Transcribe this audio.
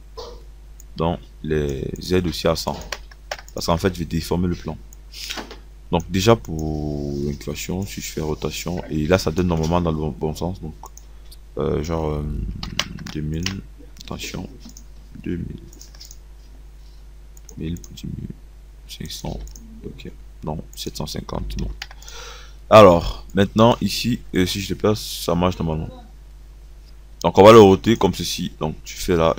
Donc les aides aussi à 100. Parce qu'en fait, je vais déformer le plan. Donc déjà pour l'incubation, si je fais rotation, et là ça donne normalement dans le bon sens. Donc genre 2000, attention, 2000, 1000 pour 10 000, 500, ok, non, 750, non. Alors, maintenant ici, si je déplace, ça marche normalement. Donc on va le roter comme ceci. Donc tu fais là